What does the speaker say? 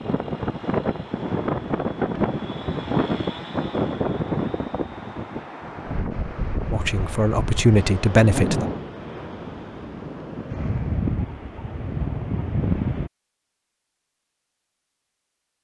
Watching for an opportunity to benefit them.